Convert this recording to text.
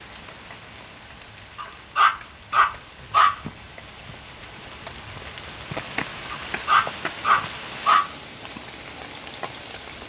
(no speech)